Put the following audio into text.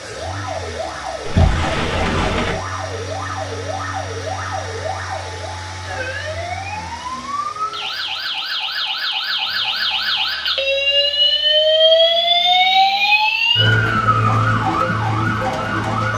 (no speech)